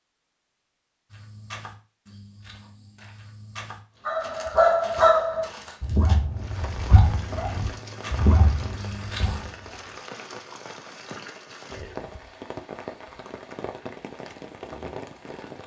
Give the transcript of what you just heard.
(no speech)